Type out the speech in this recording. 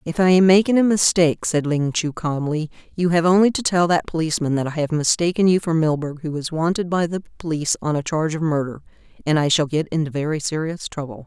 "If I am making a mistake," said Ling Chu calmly, "you have only to tell that policeman that I have mistaken you for Milburgh, who is wanted by the police on a charge of murder, and I shall get into very serious trouble."